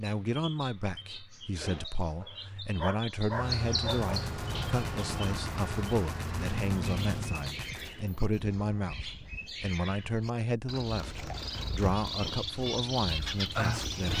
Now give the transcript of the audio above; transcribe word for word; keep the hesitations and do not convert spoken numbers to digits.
"Now get on my back," he said to Paul, "and when I turn my head to the right, cut a slice off the bullock that hangs on that side, and put it in my mouth. And when I turn my head to the left, draw a cupful of wine from the cask that